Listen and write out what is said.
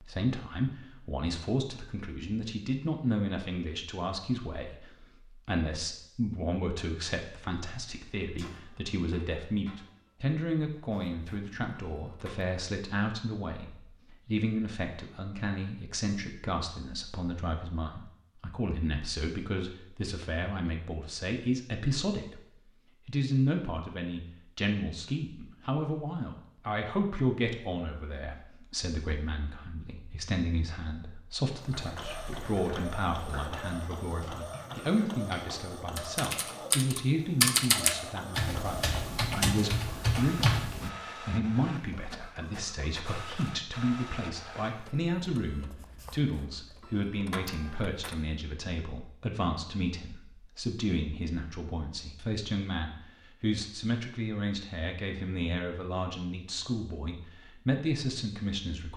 At the same time, one is forced to the conclusion that he did not know enough English to ask his way, unless one were to accept the fantastic theory that he was a deaf mute. Tendering a coin through the trapdoor, the fare slipped out and away, leaving an effect of uncanny, eccentric ghastliness upon the driver's mind. I call it an episode because this affair, I make bold to say, is episodic. It is in no part of any general scheme, however wild. "I hope you'll get on over there," said the great man kindly, extending his hand, soft to the touch, but broad and powerful like the hand of a glorified. The only thing I've discovered by myself is that he has been making use of that man crutch, and was really, and it might be better at this stage for Heat to be replaced by, in the outer room, Toodles, who had been waiting perched on the edge of a table, advanced to meet him, subduing his natural buoyancy. A faced young man, whose symmetrically arranged hair gave him the air of a large and neat schoolboy, met the Assistant Commissioner's request